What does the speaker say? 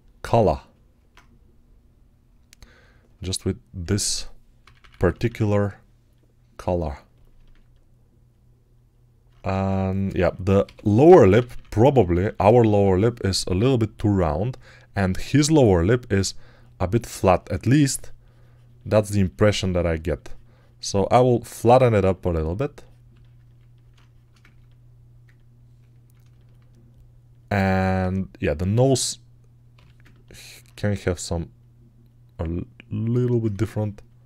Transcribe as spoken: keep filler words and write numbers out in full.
color. Just with this particular color. And yeah, the lower lip, probably our lower lip is a little bit too round, and his lower lip is a bit flat. At least that's the impression that I get. So I will flatten it up a little bit. And yeah, the nose can have some a little bit different